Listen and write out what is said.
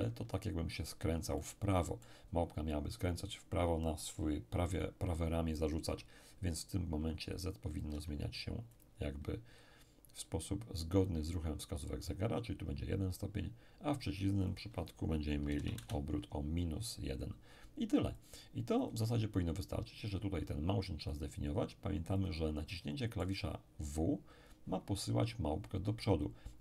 to tak jakbym się skręcał w prawo. Małpka miałaby skręcać w prawo, na swój prawe ramię zarzucać, więc w tym momencie Z powinno zmieniać się jakby w sposób zgodny z ruchem wskazówek zegara, czyli tu będzie 1 stopień, a w przeciwnym przypadku będziemy mieli obrót o -1. I tyle. I to w zasadzie powinno wystarczyć, że tutaj ten motion trzeba zdefiniować. Pamiętamy, że naciśnięcie klawisza W ma posyłać małpkę do przodu.